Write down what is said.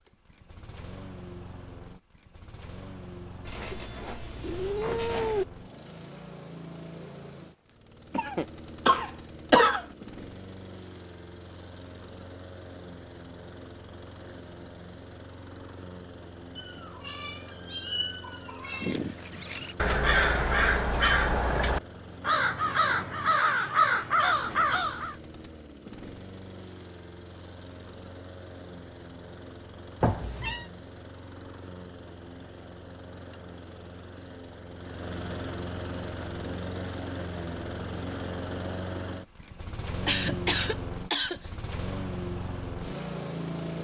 (no speech)